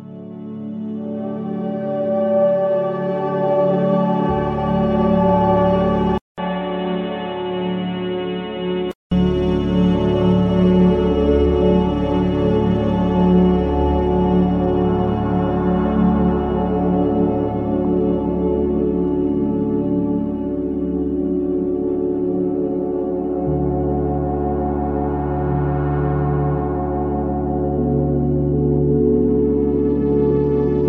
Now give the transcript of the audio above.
(no speech)